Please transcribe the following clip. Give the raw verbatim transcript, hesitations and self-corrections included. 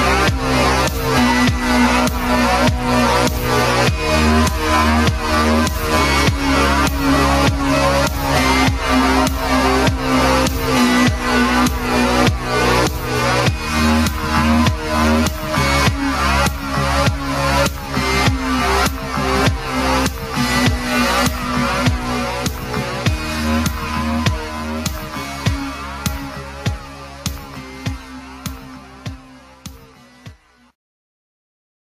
(no speech)